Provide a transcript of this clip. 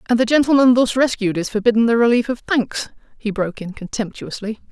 "And the gentleman thus rescued is forbidden the relief of thanks," he broke in contemptuously.